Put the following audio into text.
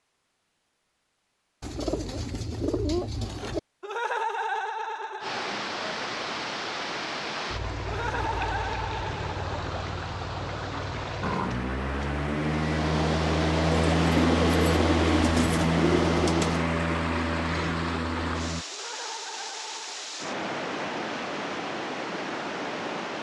(no speech)